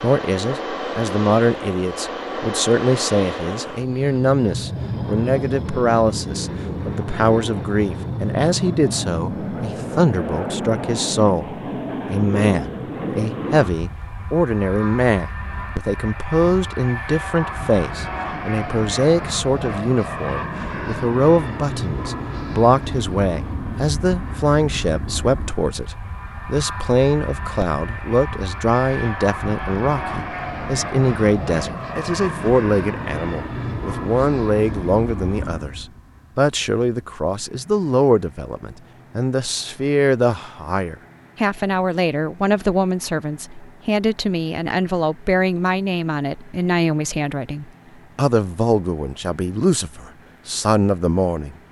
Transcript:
Nor is it, as the modern idiots would certainly say it is, a mere numbness or negative paralysis of the powers of grief. And as he did so, a thunderbolt struck his soul. A man, a heavy, ordinary man, with a composed, indifferent face, in a prosaic sort of uniform, with a row of buttons, blocked his way. As the flying ship swept towards it, this plain of cloud looked as dry, indefinite, and rocky as any great desert. It is a four-legged animal, with one leg longer than the others. But surely the cross is the lower development, and the sphere the higher. Half an hour later, one of the woman servants handed to me an envelope bearing my name on it in Naomi's handwriting. "Other vulgar one shall be Lucifer, son of the morning."